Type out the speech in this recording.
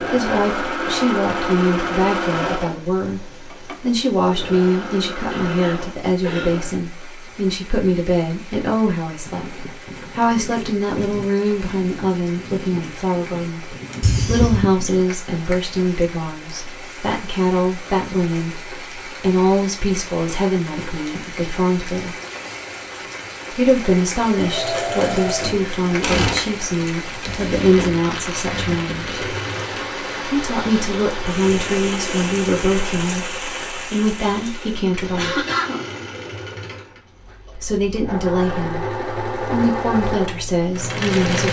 His wife, she walked me into the backyard without a word. Then she washed me, and she cut my hair to the edge of the basin, and she put me to bed, and oh, how I slept. How I slept in that little room behind the oven looking on the flower garden. Little houses and bursting big arms, fat cattle, fat women, and all as peaceful as heaven might be if they farmed there. You'd have been astonished what those two fine old chiefs knew of the ins and outs of such matters. He taught me to look behind the trees when we were both young, and with that he cantered off. So they didn't delay him. Only Cornplanter says he knows